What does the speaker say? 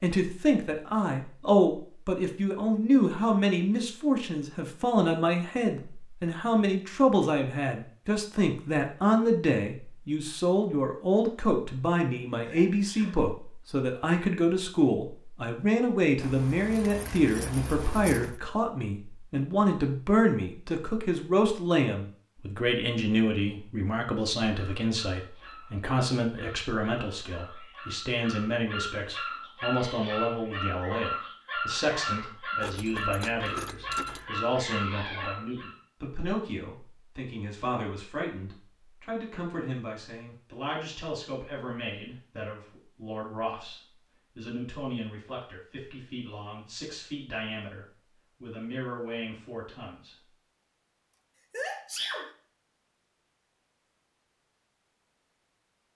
And to think that but if you all knew how many misfortunes have fallen on my head, and how many troubles I have had. Just think that on the day you sold your old coat to buy me my ABC book so that I could go to school, I ran away to the Marionette Theater and the proprietor caught me and wanted to burn me to cook his roast lamb. With great ingenuity, remarkable scientific insight, and consummate experimental skill, he stands in many respects almost on the level with Galileo. The sextant, as used by navigators, was also invented by Newton. But Pinocchio, thinking his father was frightened, tried to comfort him by saying, "The largest telescope ever made, that of Lord Rosse, is a Newtonian reflector, 50 feet long, 6 feet diameter, with a mirror weighing 4 tons.